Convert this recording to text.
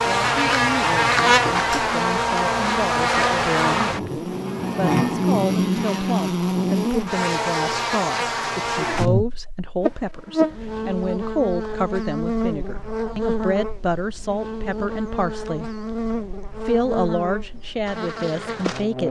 But it's called Hill Plum, and put them in a glass jar with some cloves and whole peppers, and when cold, cover them with vinegar. Bread, butter, salt, pepper, and parsley. Fill a large shad with this and bake it